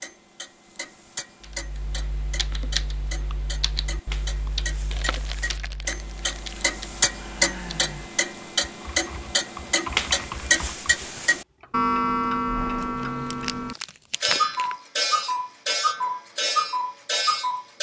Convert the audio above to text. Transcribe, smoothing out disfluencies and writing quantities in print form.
(no speech)